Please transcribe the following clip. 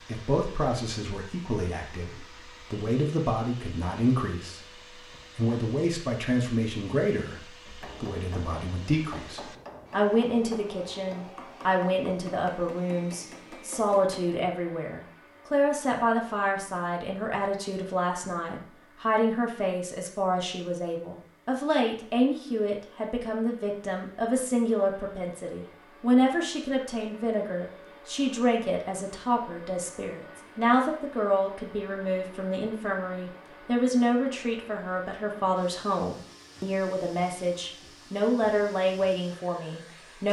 If both processes were equally active, the weight of the body could not increase, and were the waste by transformation greater, the weight of the body would decrease. I went into the kitchen. I went into the upper rooms. Solitude everywhere. Clara sat by the fireside in her attitude of last night, hiding her face as far as she was able. Of late, Amy Hewitt had become the victim of a singular propensity. Whenever she could obtain vinegar, she drank it as a talker does spirits. Now that the girl could be removed from the infirmary, there was no retreat for her but her father's home. Here with a message, no letter lay waiting for me.